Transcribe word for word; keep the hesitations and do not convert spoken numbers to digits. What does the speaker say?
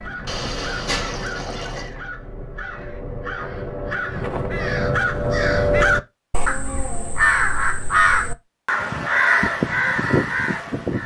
(no speech)